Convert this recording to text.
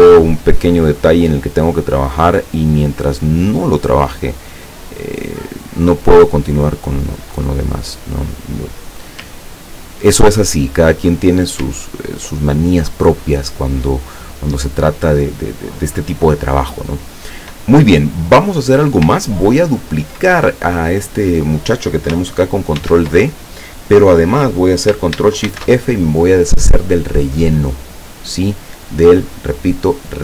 un pequeño detalle en el que tengo que trabajar, y mientras no lo trabaje no puedo continuar con lo demás, ¿no? Eso es así, cada quien tiene sus manías propias cuando se trata de este tipo de trabajo, ¿no? Muy bien, vamos a hacer algo más. Voy a duplicar a este muchacho que tenemos acá con control D, pero además voy a hacer control shift F y me voy a deshacer del relleno, ¿sí? Repito,